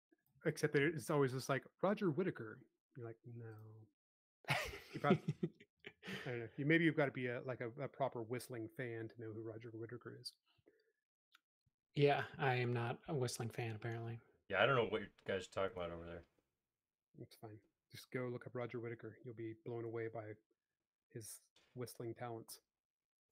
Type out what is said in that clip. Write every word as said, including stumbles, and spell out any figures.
Except that it's always just like, Roger Whittaker. You're like, no. You probably, I don't know. You, maybe you've got to be a, like a, a proper whistling fan to know who Roger Whittaker is. Yeah, I am not a whistling fan, apparently. Yeah, I don't know what you guys are talking about over there. It's fine. Just go look up Roger Whittaker. You'll be blown away by his whistling talents.